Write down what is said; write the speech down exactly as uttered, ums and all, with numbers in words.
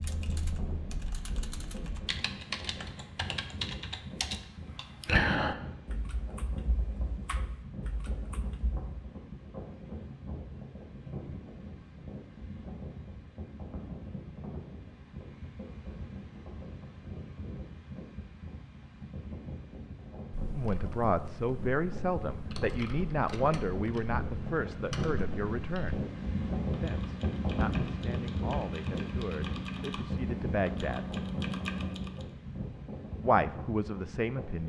Went abroad so very seldom that you need not wonder we were not the first that heard of your return. Thence, notwithstanding all they had endured, they proceeded to Baghdad. Wife, who was of the same opinion,